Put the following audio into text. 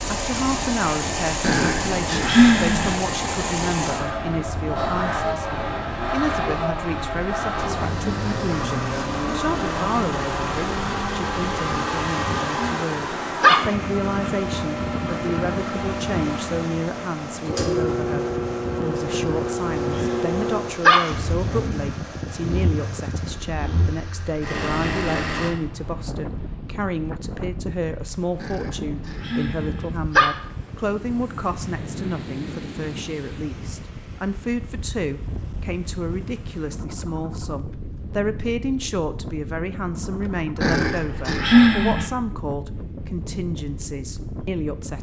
After half an hour of careful calculation, based on what she could remember of Innisfield prices, Elizabeth had reached very satisfactory conclusions. "I shan't be far away, Harry," she clung to him for a minute without a word. A faint realisation of the irrevocable change so near at hand sweeping over her. There was a short silence. Then the doctor arose so abruptly that he nearly upset his chair. The next day the bride-elect journeyed to Boston, carrying what appeared to her a small fortune in her little handbag. Clothing would cost next to nothing for the first year at least, and food for two came to a ridiculously small sum. There appeared in short to be a very handsome remainder left over for what Sam called contingencies. Nearly upset